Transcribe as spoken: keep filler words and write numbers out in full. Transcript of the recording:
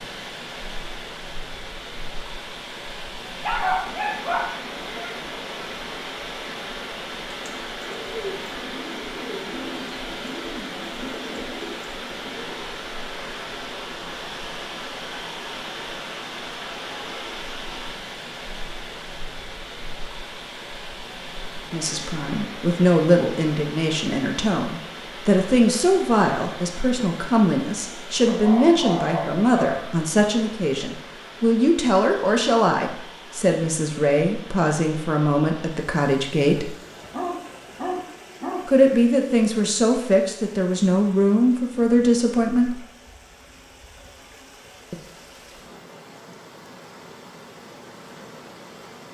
Missus Prime, with no little indignation in her tone, that a thing so vile as personal comeliness should have been mentioned by her mother on such an occasion. "Will you tell her, or shall I?" said Missus Ray, pausing for a moment at the cottage gate. Could it be that things were so fixed that there was no room for further disappointment?